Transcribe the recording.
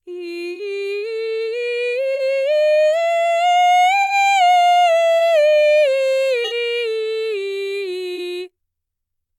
(no speech)